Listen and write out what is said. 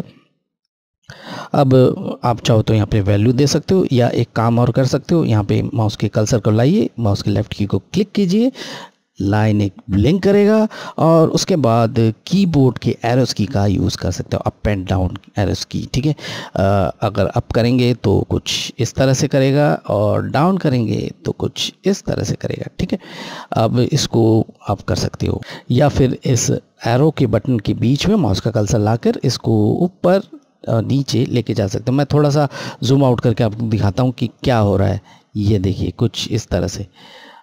अब आप चाहो तो यहाँ पे वैल्यू दे सकते हो, या एक काम और कर सकते हो, यहाँ पे माउस के कर्सर को लाइए, माउस के लेफ्ट की को क्लिक कीजिए, लाइन एक ब्लिंक करेगा और उसके बाद कीबोर्ड के एरोस की का यूज़ कर सकते हो, अप एंड डाउन एरोस की, ठीक है। अगर अप करेंगे तो कुछ इस तरह से करेगा और डाउन करेंगे तो कुछ इस तरह से करेगा, ठीक है। अब इसको आप कर सकते हो, या फिर इस एरो के बटन के बीच में माउस का कर्सर लाकर इसको ऊपर नीचे लेके जा सकते हो। मैं थोड़ा सा जूम आउट करके आपको दिखाता हूँ कि क्या हो रहा है। ये देखिए कुछ इस तरह से